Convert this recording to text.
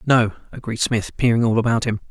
No, agreed Smith, peering all about him.